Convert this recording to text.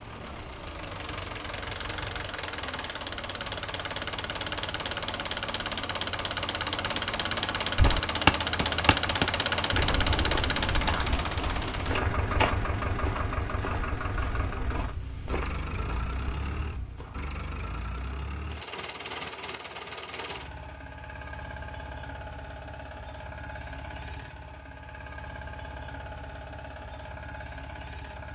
(no speech)